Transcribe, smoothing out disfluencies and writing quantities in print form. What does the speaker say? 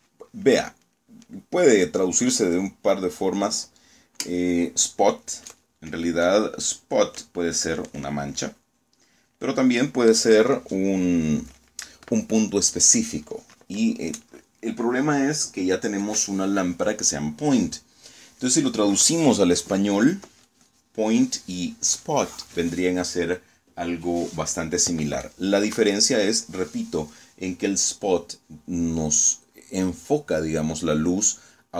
vea, puede traducirse de un par de formas. Spot, en realidad spot puede ser una mancha, pero también puede ser un punto específico. Y el problema es que ya tenemos una lámpara que se llama point. Entonces si lo traducimos al español, point y spot vendrían a ser algo bastante similar. La diferencia es, repito, en que el spot nos enfoca, digamos, la luz